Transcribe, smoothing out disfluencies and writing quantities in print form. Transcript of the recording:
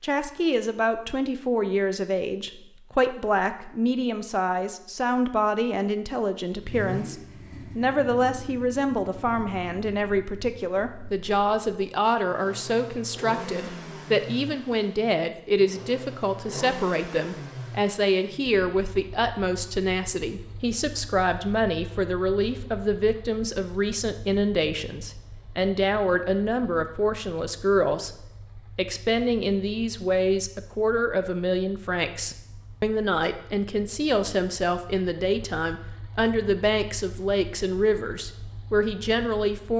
Chaskey is about 24 years of age, quite black, medium size, sound body, and intelligent appearance. Nevertheless, he resembled a farm hand in every particular. The jaws of the otter are so constructed that even when dead it is difficult to separate them, as they adhere with the utmost tenacity. He subscribed money for the relief of the victims of recent inundations, and dowered a number of portionless girls, expending in these ways 250,000 francs during the night, and conceals himself in the daytime under the banks of lakes and rivers, where he generally forms